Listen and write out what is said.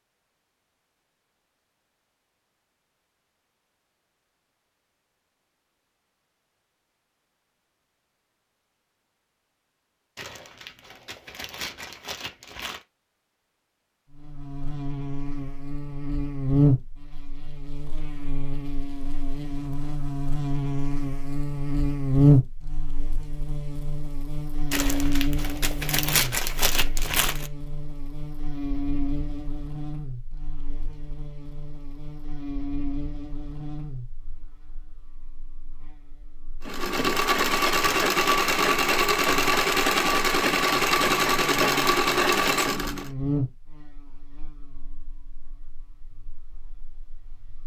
(no speech)